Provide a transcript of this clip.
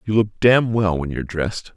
You look damn well when you're dressed.